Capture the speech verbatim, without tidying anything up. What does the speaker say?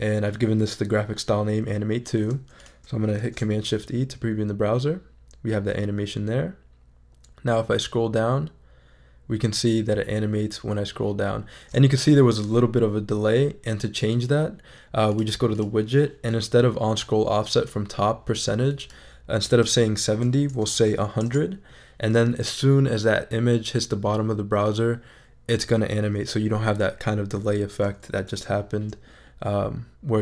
and I've given this the graphic style name animate two. So I'm going to hit Command Shift E to preview in the browser. We have the animation there. Now if I scroll down, we can see that it animates when I scroll down. And you can see there was a little bit of a delay, and to change that, uh, we just go to the widget, and instead of on scroll offset from top percentage, instead of saying seventy, we'll say one hundred. And then as soon as that image hits the bottom of the browser, it's going to animate, so you don't have that kind of delay effect that just happened um, where